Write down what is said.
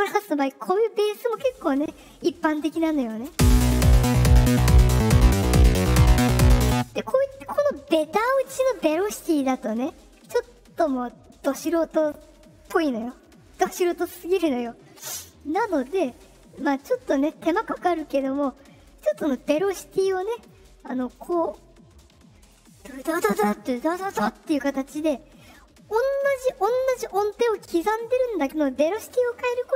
ハウスの場合こういうベースも結構ね一般的なのよね。でこのベタ打ちのベロシティだとねちょっともうど素人っぽいのよ。ど素人すぎるのよ。なのでまあちょっとね手間かかるけどもちょっとのベロシティをねこうドダダダってダダダっていう形で同じ音程を刻んでるんだけどベロシティを変えること